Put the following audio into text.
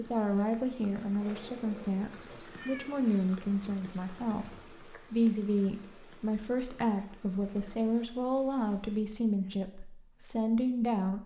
With our arrival here, another circumstance, which more nearly concerns myself, vis-a-vis my first act of what the sailors will allow to be seamanship, sending down